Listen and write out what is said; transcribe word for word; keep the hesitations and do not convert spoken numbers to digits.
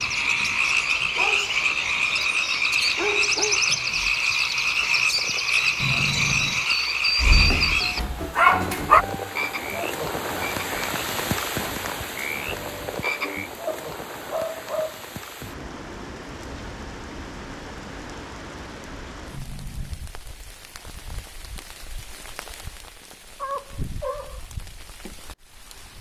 (no speech)